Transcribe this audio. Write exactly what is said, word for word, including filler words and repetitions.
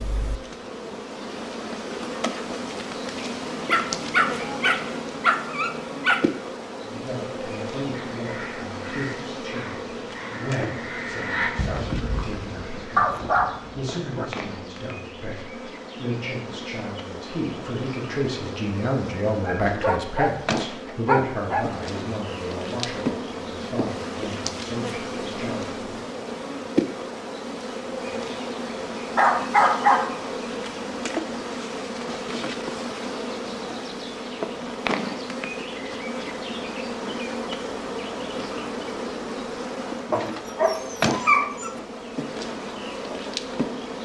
Because we can trace his genealogy all the way back to his parents, who went her high, his mother, Marshall, his father, his John.